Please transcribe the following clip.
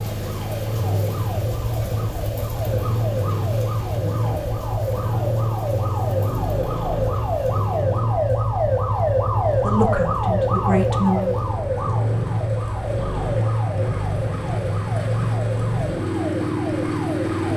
And look out into the great mirror.